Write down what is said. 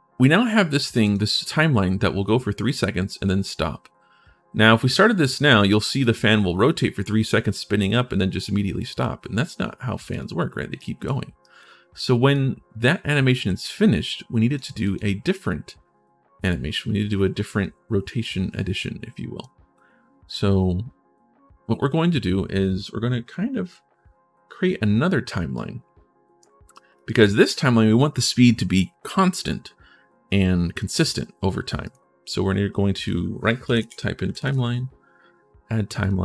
we now have this timeline that will go for 3 seconds and then stop. Now, if we started this now, you'll see the fan will rotate for 3 seconds, spinning up, and then just immediately stop. And that's not how fans work, right? They keep going. So when that animation is finished, we needed to do a different animation. We need to do a different rotation addition, if you will. So what we're going to do is we're going to kind of create another timeline. Because this timeline, we want the speed to be constant and consistent over time. So we're going to right-click, type in timeline, add timeline.